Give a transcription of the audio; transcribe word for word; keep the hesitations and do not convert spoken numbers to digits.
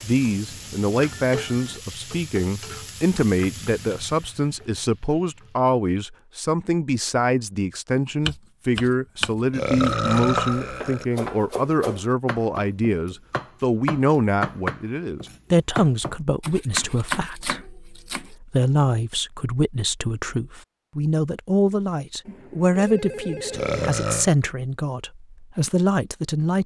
These, in the like fashions of speaking, intimate that the substance is supposed always something besides the extension, figure, solidity, motion, thinking, or other observable ideas, though we know not what it is. Their tongues could but witness to a fact. Their lives could witness to a truth. We know that all the light, wherever diffused, has its centre in God. As the light that enlightens